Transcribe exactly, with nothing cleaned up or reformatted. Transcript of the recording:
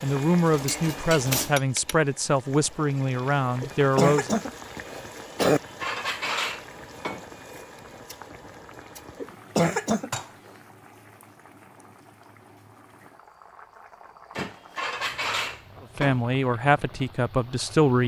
and the rumor of this new presence having spread itself whisperingly around, there arose... family, or half a teacup of distillery